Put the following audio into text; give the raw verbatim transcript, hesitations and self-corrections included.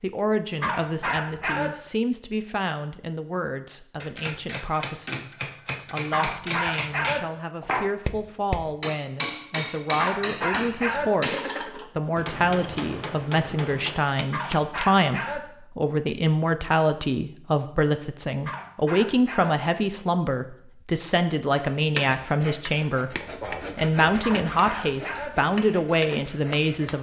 The origin of this enmity seems to be found in the words of an ancient prophecy: "A lofty name shall have a fearful fall when, as the rider over his horse, the mortality of Metzengerstein shall triumph over the immortality of Berlifitzing." Awaking from a heavy slumber, descended like a maniac from his chamber, and mounting in hot haste, bounded away into the mazes of